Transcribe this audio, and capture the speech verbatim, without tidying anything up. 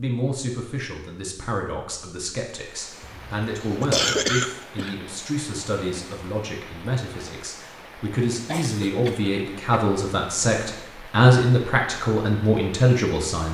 be more superficial than this paradox of the skeptics, and it were well if, in the abstruser studies of logic and metaphysics, we could as easily obviate the cavils of that sect as in the practical and more intelligible science